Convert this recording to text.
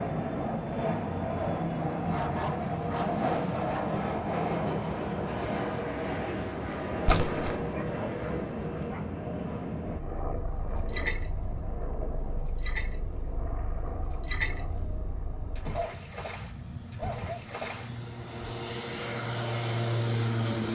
(no speech)